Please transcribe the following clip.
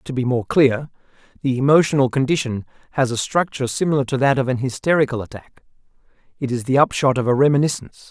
To be more clear, the emotional condition has a structure similar to that of an hysterical attack. It is the upshot of a reminiscence,